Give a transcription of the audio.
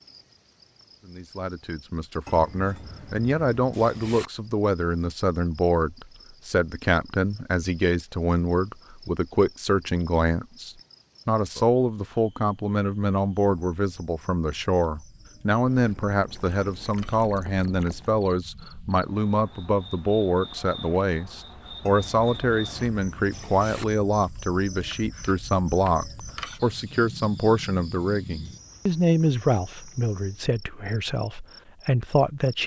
in these latitudes, Mr. Faulkner, and yet I don't like the looks of the weather in the southern board," said the captain, as he gazed to windward, with a quick searching glance. Not a soul of the full complement of men on board were visible from the shore. Now and then perhaps the head of some taller hand than his fellows might loom up above the bulwarks at the waist, or a solitary seaman creep quietly aloft to reeve a sheet through some block, or secure some portion of the rigging. "His name is Ralph," Mildred said to herself, and thought that she